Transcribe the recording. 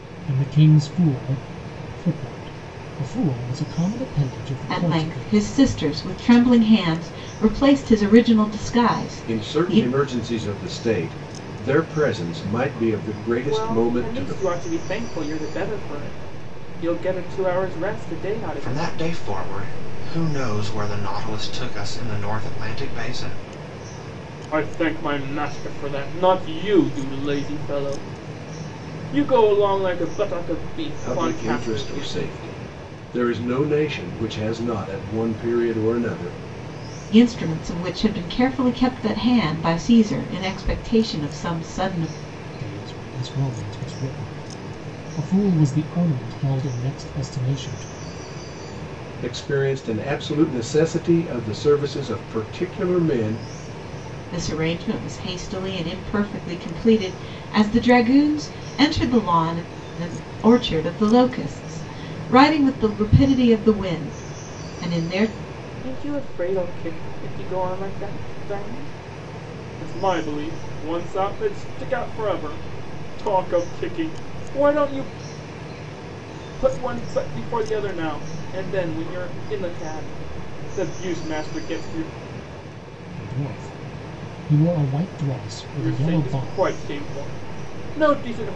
And the king's fool. Footnote. A fool was a common appendage of the At length, his sisters, with trembling hands, replaced his original disguise. In certain emergencies of the state, their presence might be of the greatest moment to the... You ought to be thankful you're the better for it. You'll get a 2 hours rest a day out of it. From that day forward, who knows where the Nautilus took us in the North Atlantic Basin? I thank my master for that, not you, you lazy fellow. You go along like a buttock of beef. Public interest or safety. There is no nation which has not, at one period or another, the instruments of which have been carefully kept at hand by Caesar in expectation of some sudden... Days when this Romans was written. A fool was the ornament held in next estimation. Experienced an absolute necessity of the services of particular men. This arrangement was hastily and imperfectly completed as the dragoons entered the lawn and orchard of the Locusts, riding with the rapidity of the wind, and in their... Ain't you afraid I'll kick if you go on like that, Diamond? It's my belief. Once out, they'd stick out forever. Talk of kicking. Why don't you put one foot before the other now, and then when you're in the cab, the abuse master gets you. The dwarf. He wore a white dress with a yellow bonnet. Quite shameful. No decent